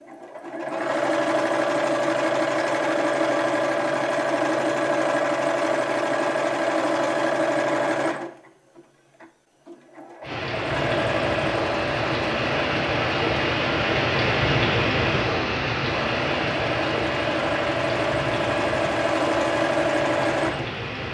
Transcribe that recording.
(no speech)